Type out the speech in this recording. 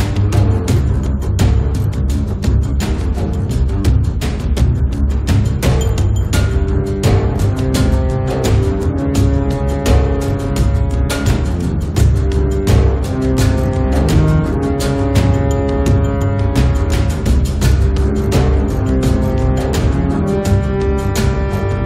(no speech)